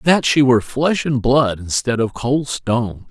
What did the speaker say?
that she were flesh and blood instead of cold stone.